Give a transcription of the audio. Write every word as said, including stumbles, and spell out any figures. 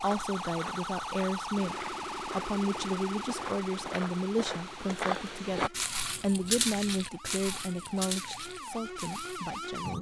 also died without heirs male, upon which the religious orders and the militia consulted together, and the good man was declared and acknowledged sultan by general